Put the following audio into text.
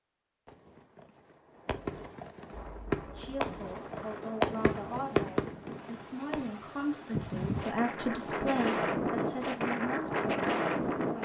Cheerful, although rather odd-like, but smiling constantly so as to display a set of the most